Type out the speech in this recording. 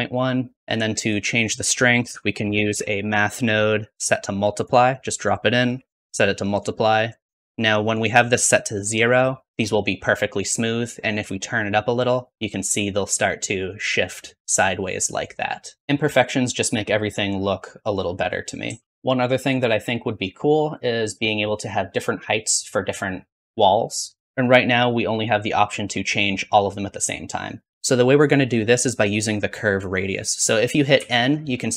0.1. And then to change the strength, we can use a math node set to multiply. Just drop it in, set it to multiply. Now, when we have this set to 0, these will be perfectly smooth. And if we turn it up a little, you can see they'll start to shift sideways like that. Imperfections just make everything look a little better to me. One other thing that I think would be cool is being able to have different heights for different walls. And right now we only have the option to change all of them at the same time. So the way we're going to do this is by using the curve radius. So if you hit N, you can